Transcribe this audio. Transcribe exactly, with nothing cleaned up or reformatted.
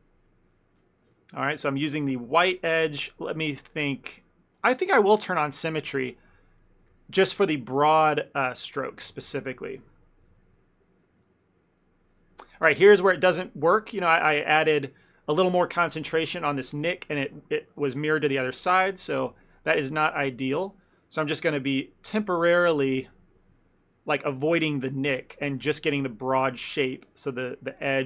All right, so I'm using the white edge. Let me think. I think I will turn on symmetry just for the broad uh, strokes specifically. All right, here's where it doesn't work. You know, I, I added a little more concentration on this nick, and it, it was mirrored to the other side, so that is not ideal. So I'm just going to be temporarily like avoiding the nick and just getting the broad shape, so the, the edge